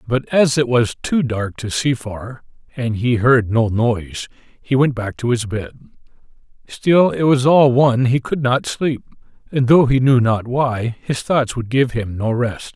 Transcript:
But as it was too dark to see far, and he heard no noise, he went back to his bed. Still, it was all one, he could not sleep, and though he knew not why, his thoughts would give him no rest.